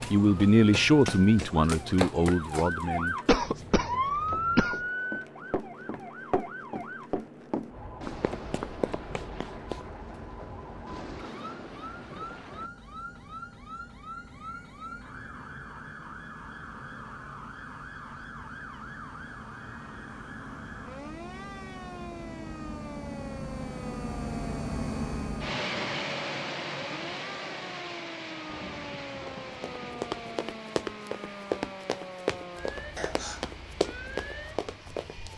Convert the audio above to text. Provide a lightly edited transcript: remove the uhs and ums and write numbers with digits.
You will be nearly sure to meet one or two old rodmen.